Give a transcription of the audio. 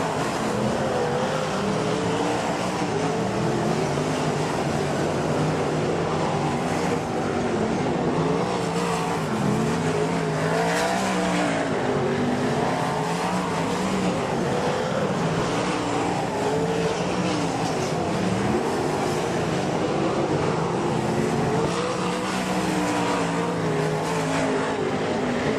(no speech)